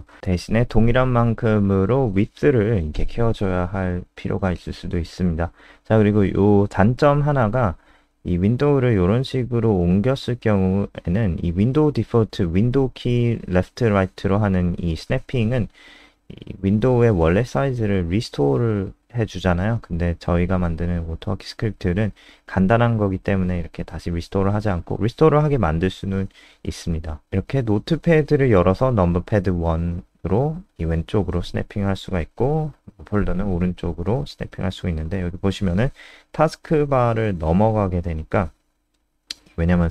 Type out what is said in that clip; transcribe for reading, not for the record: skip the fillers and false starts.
대신에 동일한 만큼으로 width를 이렇게 키워줘야 할 필요가 있을 수도 있습니다. 자, 그리고 요 단점 하나가 이 윈도우를 이런 식으로 옮겼을 경우에는 이 윈도우 디폴트 윈도우 키 레프트 라이트로 하는 이 스냅핑은 이 윈도우의 원래 사이즈를 리스토어를 해주잖아요. 근데 저희가 만드는 워터워크 스크립트는 간단한 거기 때문에 이렇게 다시 리스토어를 하지 않고 리스토어를 하게 만들 수는 있습니다. 이렇게 노트패드를 열어서 넘버패드 1으로 이 왼쪽으로 스냅핑 할 수가 있고 폴더는 오른쪽으로 스냅핑 할 수가 있는데 여기 보시면은 타스크바를 넘어가게 되니까 왜냐면